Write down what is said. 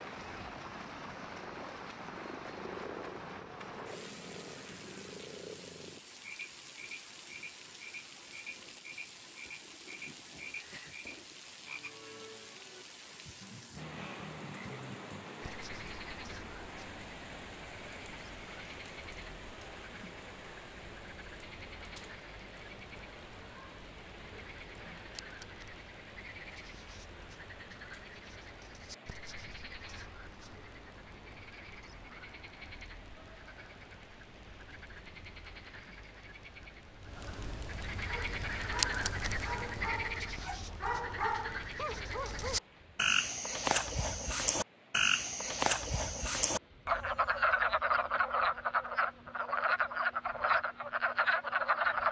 (no speech)